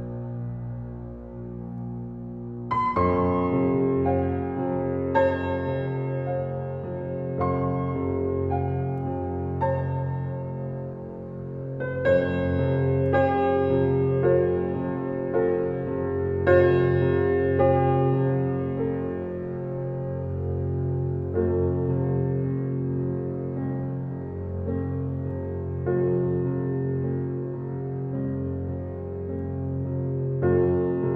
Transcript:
(no speech)